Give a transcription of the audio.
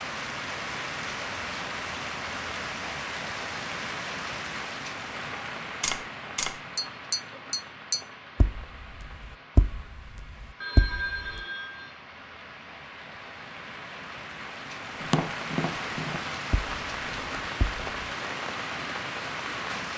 (no speech)